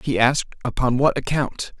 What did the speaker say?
He asked, "Upon what account?"